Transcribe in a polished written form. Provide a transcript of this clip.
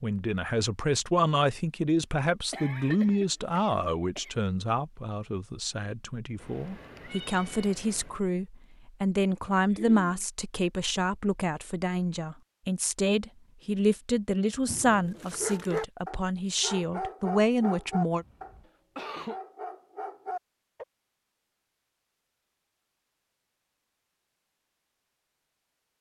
When dinner has oppressed one, I think it is perhaps the gloomiest hour which turns up out of the sad 24. He comforted his crew, and then climbed the mast to keep a sharp lookout for danger. Instead, he lifted the little son of Sigurd upon his shield. The way in which